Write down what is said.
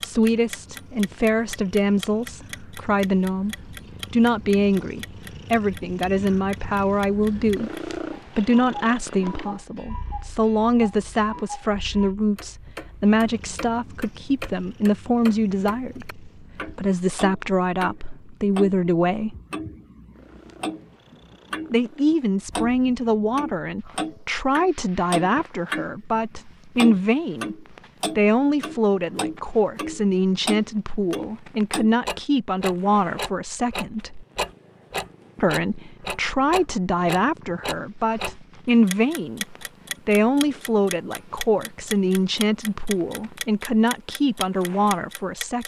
"Sweetest and fairest of damsels," cried the gnome, "do not be angry. Everything that is in my power I will do. But do not ask the impossible. So long as the sap was fresh in the roots, the magic stuff could keep them in the forms you desired. But as the sap dried up, they withered away. They even sprang into the water and tried to dive after her, but in vain. They only floated like corks in the enchanted pool and could not keep under water for a second. And tried to dive after her, but in vain. They only floated like corks in the enchanted pool and could not keep under water for a second.